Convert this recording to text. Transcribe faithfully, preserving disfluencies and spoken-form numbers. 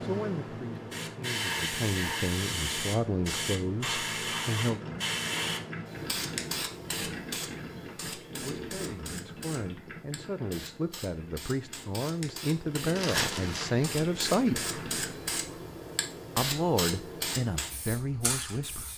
So when the priest came with the tiny thing in swaddling clothes and held twirled and suddenly slipped out of the priest's arms into the barrel and sank out of sight. A lord in a very hoarse whisper.